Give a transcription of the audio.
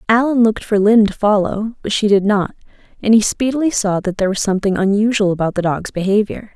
Alan looked for Lynn to follow, but she did not, and he speedily saw that there was something unusual about the dog's behavior.